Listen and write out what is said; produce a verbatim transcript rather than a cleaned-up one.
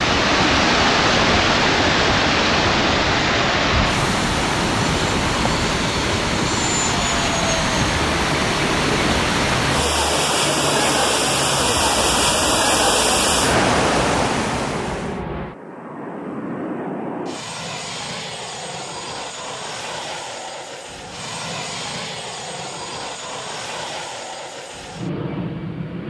(no speech)